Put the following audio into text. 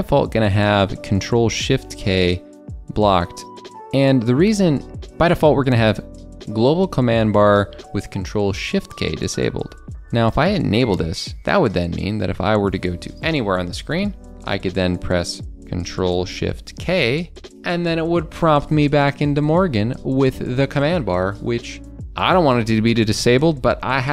default gonna have Control-Shift-K blocked. And the reason, by default, we're gonna have global command bar with Control-Shift-K disabled. Now, if I enable this, that would then mean that if I were to go to anywhere on the screen, I could then press Control-Shift-K, and then it would prompt me back into Morgan with the command bar, which I don't want it to be disabled, but I have